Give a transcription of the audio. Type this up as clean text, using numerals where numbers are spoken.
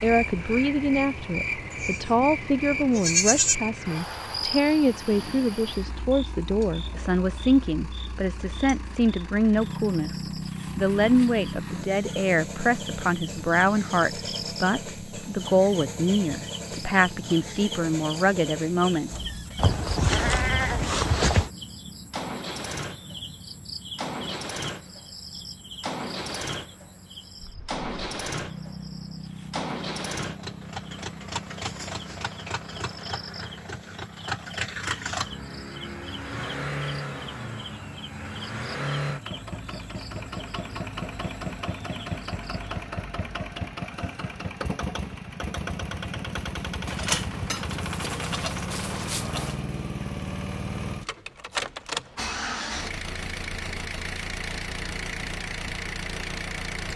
ere I could breathe again after it, the tall figure of a woman rushed past me, tearing its way through the bushes towards the door. The sun was sinking, but its descent seemed to bring no coolness. The leaden weight of the dead air pressed upon his brow and heart, but the goal was near. The path became steeper and more rugged every moment.